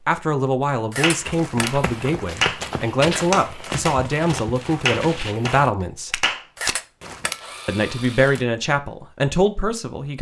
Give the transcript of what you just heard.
After a little while, a voice came from above the gateway, and glancing up, he saw a damsel looking through an opening in the battlements. The knight to be buried in a chapel, and told Percival he could